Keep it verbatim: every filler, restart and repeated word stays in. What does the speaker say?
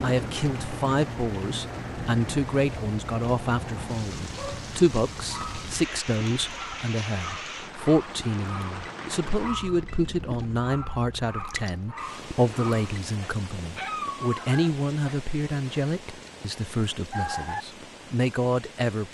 I have killed five boars, and two great ones got off after falling. Two bucks, six does, and a hare. Fourteen in all. Suppose you had put it on nine parts out of ten of the ladies in company. Would anyone have appeared angelic? Is the first of blessings. May God ever